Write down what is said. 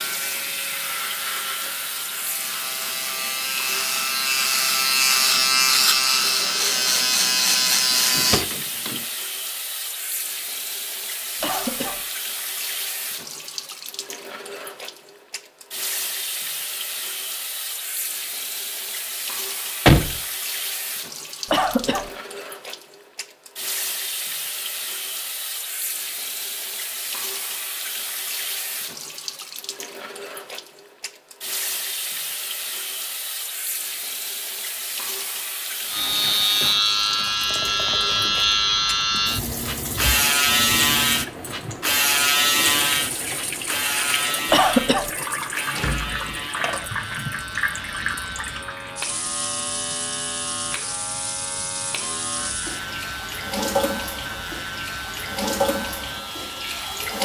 (no speech)